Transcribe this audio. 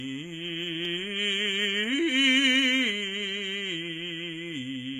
(no speech)